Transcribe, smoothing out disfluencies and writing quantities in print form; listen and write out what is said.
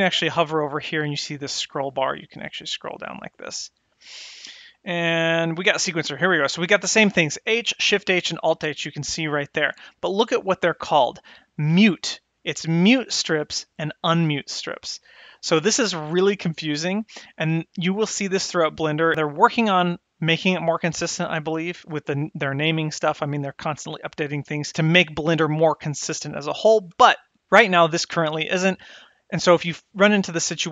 actually hover over here and you see this scroll bar. You can actually scroll down like this. And we got sequencer. Here we go. So we got the same things, H, Shift H, and Alt H you can see right there. But look at what they're called. Mute. It's mute strips and unmute strips. So this is really confusing, and you will see this throughout Blender. They're working on making it more consistent, I believe, with their naming stuff. I mean, they're constantly updating things to make Blender more consistent as a whole, but right now this currently isn't. And so if you run into the situation